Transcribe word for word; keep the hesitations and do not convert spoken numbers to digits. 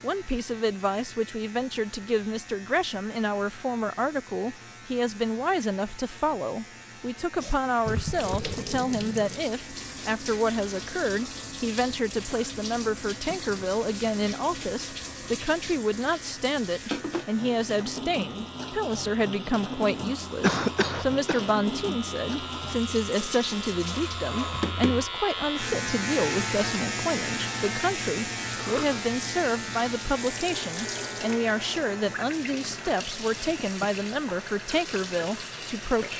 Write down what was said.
One piece of advice which we ventured to give Mister Gresham in our former article he has been wise enough to follow. We took upon ourselves to tell him that if, after what has occurred, he ventured to place the member for Tankerville again in office, the country would not stand it, and he has abstained. Palliser had become quite useless, so Mister Bonteen said, since his accession to the dukedom, and was quite unfit to deal with decimal coinage, the country would have been served by the publication, and we are sure that undue steps were taken by the member for Tankerville to procure